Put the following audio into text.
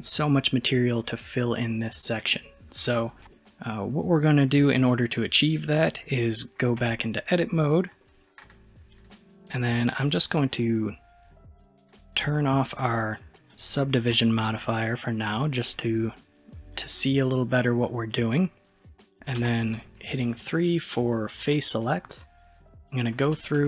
so much material to fill in this section. So what we're going to do in order to achieve that is go back into edit mode, and then I'm just going to turn off our subdivision modifier for now, just to see a little better what we're doing. And then hitting 3 for face select, I'm going to go through